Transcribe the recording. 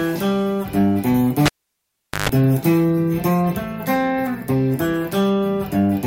(no speech)